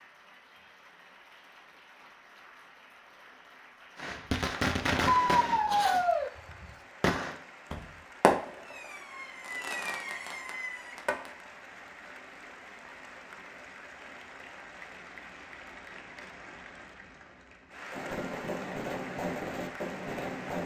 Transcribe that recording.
(no speech)